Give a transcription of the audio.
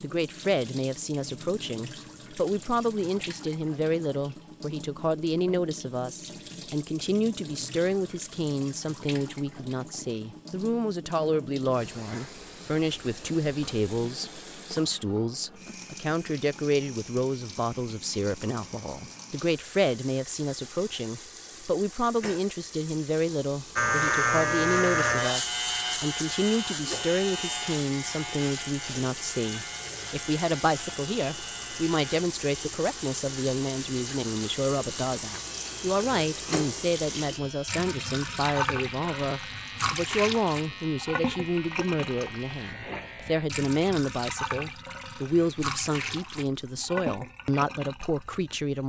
The great Fred may have seen us approaching, but we probably interested him very little, for he took hardly any notice of us, and continued to be stirring with his cane something which we could not see. The room was a tolerably large one, furnished with 2 heavy tables, some stools, a counter decorated with rows of bottles of syrup and alcohol. The great Fred may have seen us approaching, but we probably interested him very little, for he took hardly any notice of us, and continued to be stirring with his cane something which we could not see. If we had a bicycle here, we might demonstrate the correctness of the young man's reasoning, Monsieur Robert Darzac. You are right when you say that Mademoiselle Stangerson fired her revolver, but you are wrong when you say that she wounded the murderer in the hand. If there had been a man on the bicycle, the wheels would have sunk deeply into the soil, and not let a poor creature eat a